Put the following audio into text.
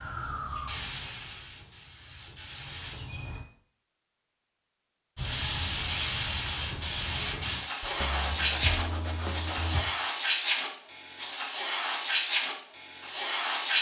(no speech)